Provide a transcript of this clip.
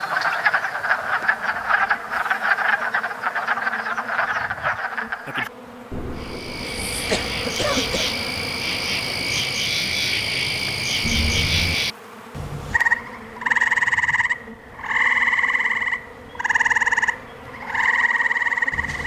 (no speech)